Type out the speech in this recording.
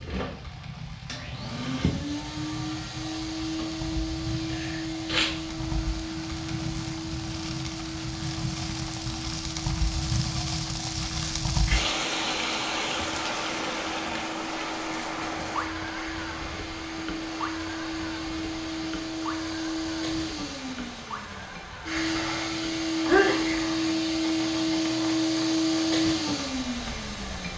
(no speech)